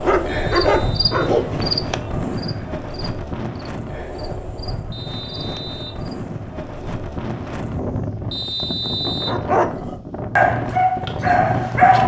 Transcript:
(no speech)